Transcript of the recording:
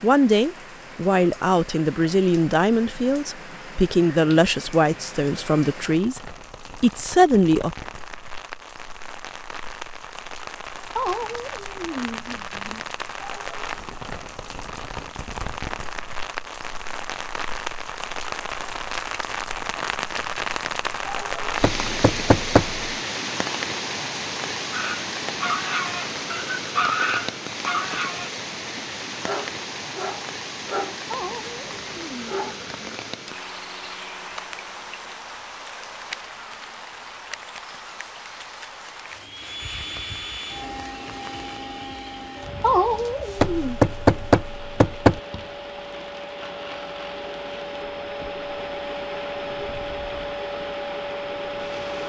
One day, while out in the Brazilian diamond fields, picking the luscious white stones from the trees, it suddenly